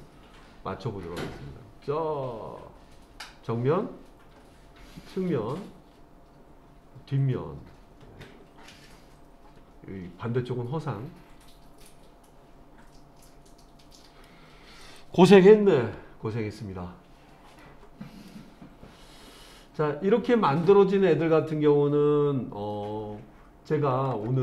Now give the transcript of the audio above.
맞춰보도록 하겠습니다. 정면, 측면, 뒷면, 반대쪽은 허상. 고생했네. 고생했습니다. 자, 이렇게 만들어진 애들 같은 경우는 제가 오늘